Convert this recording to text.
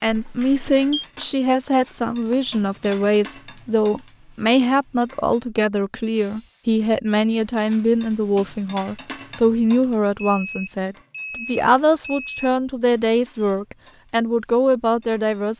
and methinks she has had some vision of their ways, though mayhap not altogether clear. He had many a time been in the Wolfing Hall, so he knew her at once, and said, "The others would turn to their day's work, and would go about their diverse